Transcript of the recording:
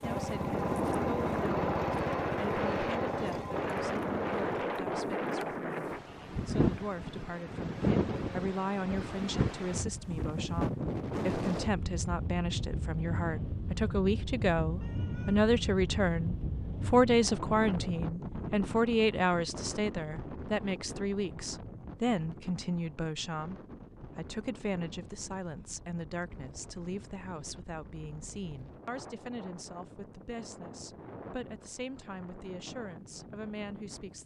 Thou said, Go and on the hand of death that thou sent me here, thou spakest with me. So the dwarf departed from the king. I rely on your friendship to assist me, Beauchamp, if contempt has not banished it from your heart. I took a week to go, another to return, 4 days of quarantine, and 48 hours to stay there. That makes 3 weeks. Then, continued Beauchamp, I took advantage of the silence and the darkness to leave the house without being seen. Mars defended himself with the baseness, but at the same time with the assurance of a man who speaks